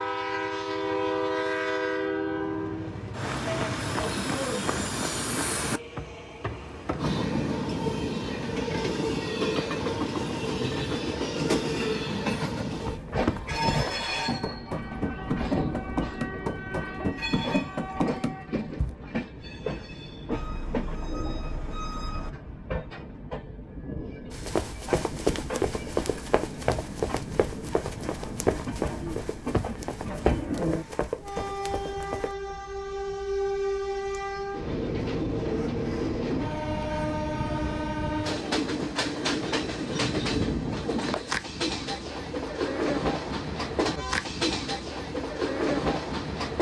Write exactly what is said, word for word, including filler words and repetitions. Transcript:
(no speech)